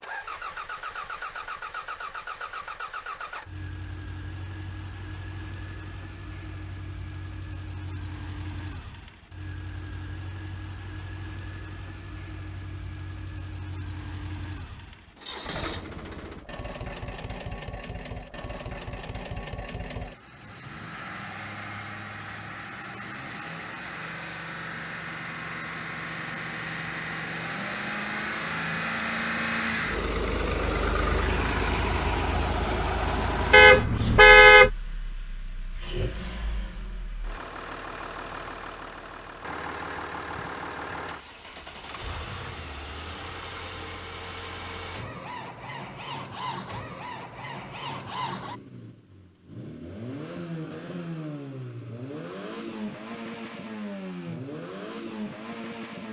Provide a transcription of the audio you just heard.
(no speech)